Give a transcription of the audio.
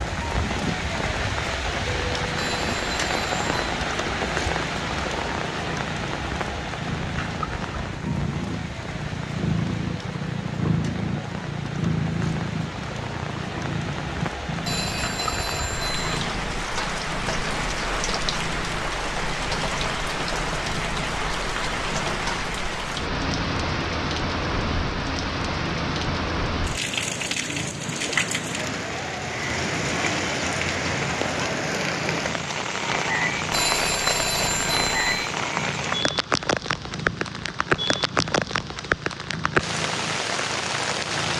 (no speech)